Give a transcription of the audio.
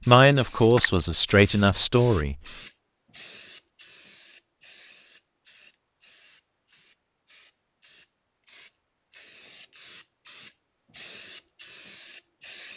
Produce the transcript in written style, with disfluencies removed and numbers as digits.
Mine, of course, was a straight enough story.